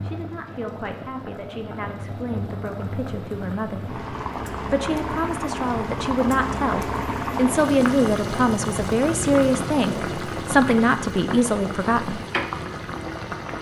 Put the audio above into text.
She did not feel quite happy that she had not explained the broken pitcher to her mother. But she had promised Estralla that she would not tell, and Sylvia knew that her promise was a very serious thing, something not to be easily forgotten.